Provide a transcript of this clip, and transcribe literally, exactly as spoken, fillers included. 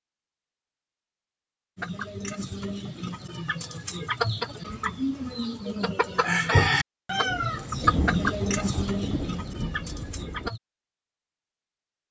(no speech)